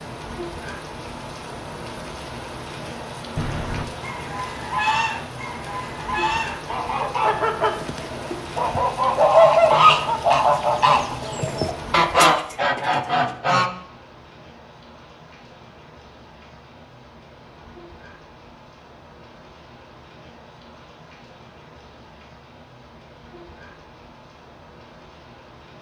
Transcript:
(no speech)